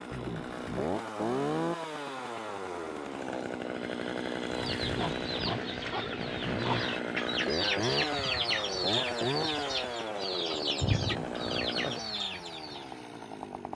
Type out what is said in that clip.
(no speech)